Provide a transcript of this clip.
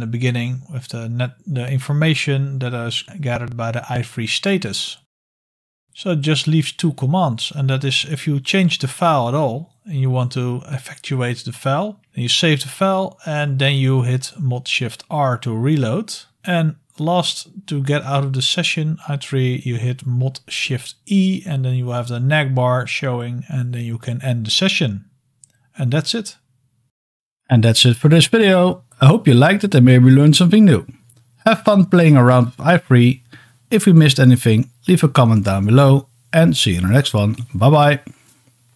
the beginning with the information that is gathered by the i3 status. So it just leaves 2 commands, and that is if you change the file at all and you want to effectuate the file, then you save the file and then you hit Mod Shift R to reload. And last, to get out of the session i3, you hit Mod Shift E and then you have the navbar showing and then you can end the session. And that's it. And that's it for this video. I hope you liked it and maybe learned something new. Have fun playing around with i3. If you missed anything, leave a comment down below and see you in the next one. Bye bye.